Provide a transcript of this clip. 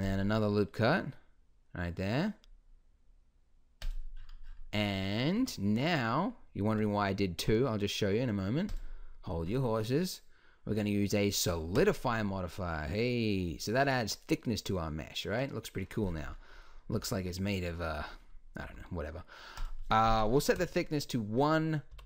And another loop cut right there. And now, you're wondering why I did 2. I'll just show you in a moment. Hold your horses. We're going to use a solidify modifier. Hey, so that adds thickness to our mesh, right? It looks pretty cool now. Looks like it's made of, I don't know, whatever. We'll set the thickness to 1